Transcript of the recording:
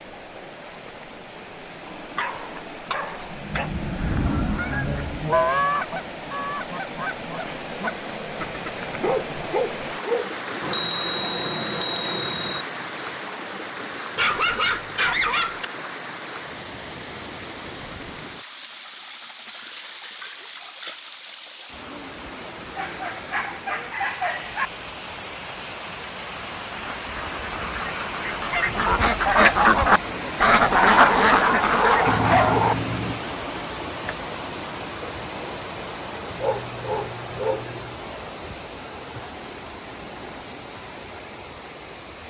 (no speech)